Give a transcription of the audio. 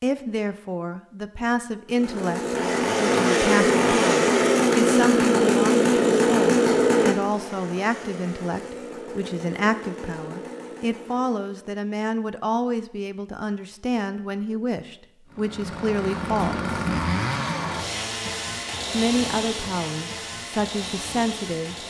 If, therefore, the passive intellect, is something belonging to the soul, and also the active intellect, which is an active power, it follows that a man would always be able to understand when he wished, which is clearly false. Many other powers, such as the sensitive,